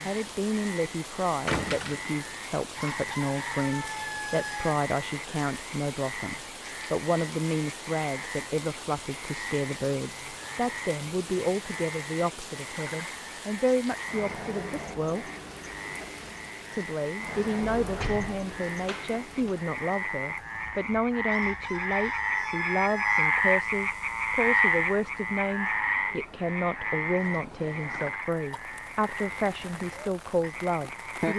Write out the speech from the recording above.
Had it been in Letty pride that refused help from such an old friend, that pride I should count no blossom, but one of the meanest rags that ever fluttered to scare the birds. That then would be altogether the opposite of heaven, and very much the opposite of this world. Possibly, did he know beforehand her nature, he would not love her, but knowing it only too late, he loves and curses, calls her the worst of names, yet cannot or will not tear himself free. After a fashion he still calls love.